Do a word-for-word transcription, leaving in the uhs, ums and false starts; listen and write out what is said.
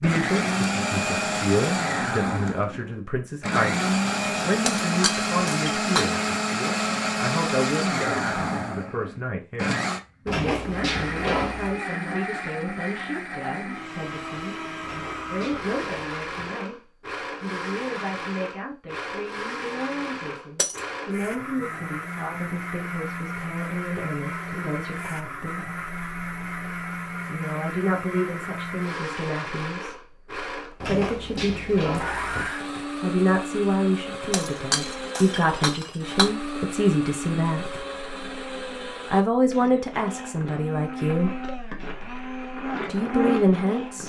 People feel that being ushered to the Prince's Heights. When does the new colony appear? I hope I will be ushered to the first night here. With this nothing, we will find somebody to stay with on ship, Dad, said the King. There ain't nobody there tonight. And as near as I can make out, there's three using our own prison. The man from the city saw that his big horse was terribly in earnest and answered quietly. No, I do not believe in such things, Mister Matthews. But if it should be true, I do not see why you should fear the dead. You've got education. It's easy to see that. I've always wanted to ask somebody like you. Do you believe in Hence?